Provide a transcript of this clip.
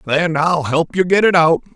Then I'll help you get it out.